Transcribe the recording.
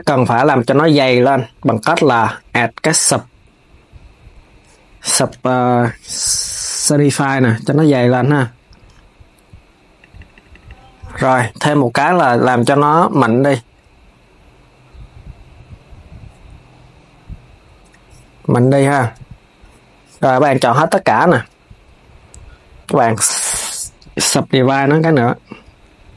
cần phải làm cho nó dày lên bằng cách là add cái serify nè cho nó dày lên ha. Rồi thêm một cái là làm cho nó mạnh đi, ha. Rồi bạn chọn hết tất cả nè, các bạn subdivide nó cái nữa.